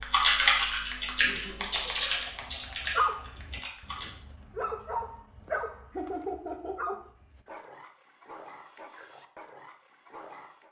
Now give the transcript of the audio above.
(no speech)